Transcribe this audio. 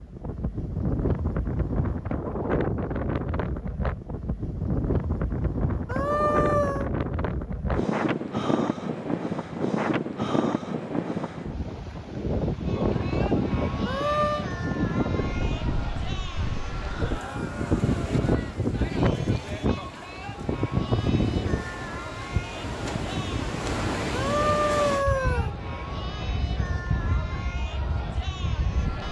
(no speech)